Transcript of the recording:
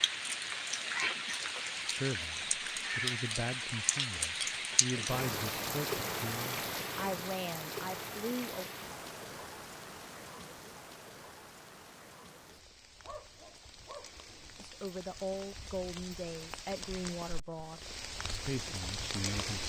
Sure, but it was a bad consumer. We advised the court. I ran. I flew. Over the old golden days at Greenwater Broad. Space launch,